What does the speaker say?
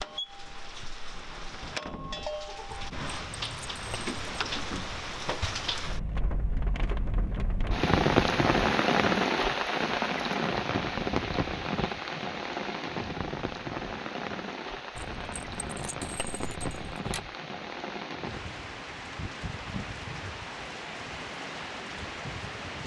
(no speech)